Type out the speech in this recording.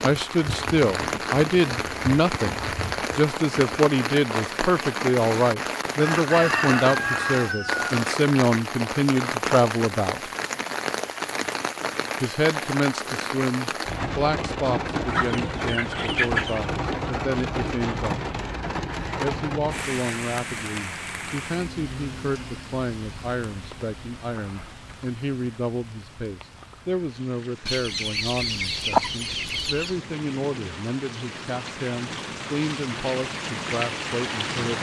I stood still. I did nothing, just as if what he did was perfectly all right. Then the wife went out to service, and Semyon continued to travel about. His head commenced to swim, black spots began to dance before his eyes, and then it became dark. As he walked along rapidly, he fancied he heard the clang of iron striking iron, and he redoubled his pace. There was no repair going on in the section, but everything in order, mended his caftan, cleaned and polished his brass plate and turret,